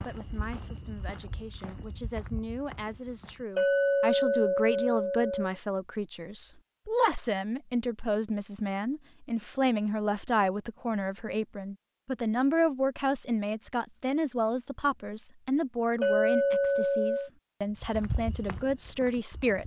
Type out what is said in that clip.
But with my system of education, which is as new as it is true, I shall do a great deal of good to my fellow creatures." "Bless him!" interposed Mrs. Mann, inflaming her left eye with the corner of her apron. But the number of workhouse inmates got thin as well as the paupers, and the board were in ecstasies. Had implanted a good sturdy spirit